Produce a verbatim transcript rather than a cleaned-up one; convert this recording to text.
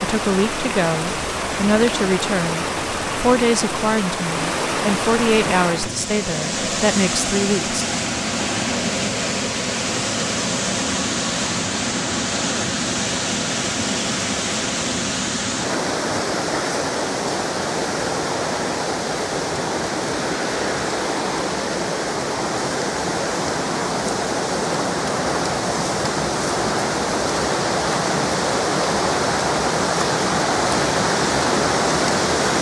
It took a week to go, another to return, four days of quarantine, and forty-eight hours to stay there. That makes three weeks.